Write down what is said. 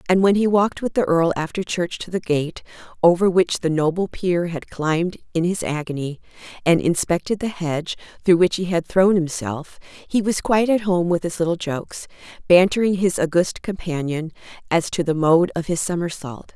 And when he walked with the earl after church to the gate, over which the noble peer had climbed in his agony, and inspected the hedge through which he had thrown himself, he was quite at home with his little jokes, bantering his august companion as to the mode of his somersault.